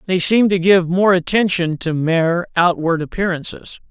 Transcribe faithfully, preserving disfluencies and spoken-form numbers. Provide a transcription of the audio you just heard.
They seem to give more attention to mere outward appearances.